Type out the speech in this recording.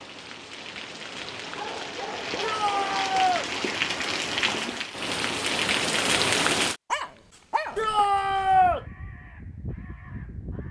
(no speech)